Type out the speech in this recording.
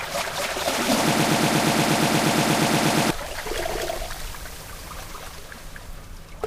(no speech)